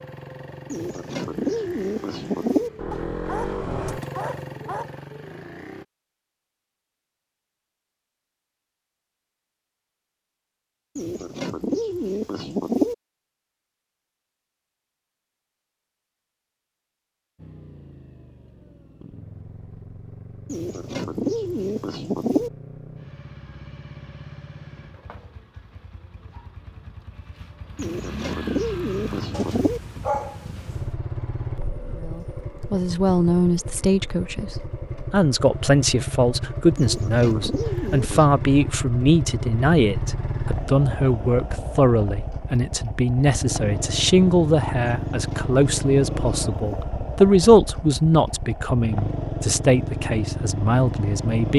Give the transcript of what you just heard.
Was as well known as the Stagecoaches. Anne's got plenty of faults, goodness knows, and far be it from me to deny it, had done her work thoroughly, and it had been necessary to shingle the hair as closely as possible. The result was not becoming, to state the case as mildly as may be.